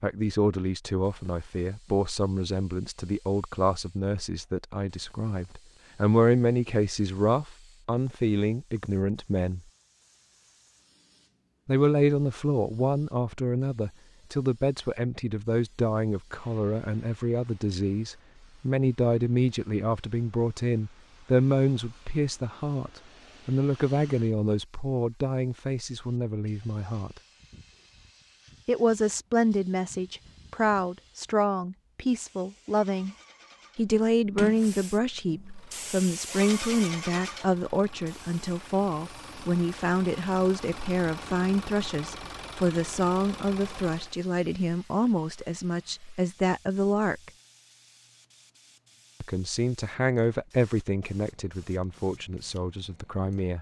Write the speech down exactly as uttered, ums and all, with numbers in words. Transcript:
fact, these orderlies too often, I fear, bore some resemblance to the old class of nurses that I described, and were in many cases rough, unfeeling, ignorant men. They were laid on the floor, one after another, till the beds were emptied of those dying of cholera and every other disease. Many died immediately after being brought in. Their moans would pierce the heart, and the look of agony on those poor, dying faces will never leave my heart. It was a splendid message, proud, strong, peaceful, loving. He delayed burning the brush heap from the spring pruning back of the orchard until fall, when he found it housed a pair of fine thrushes, for the song of the thrush delighted him almost as much as that of the lark. Seemed to hang over everything connected with the unfortunate soldiers of the Crimea.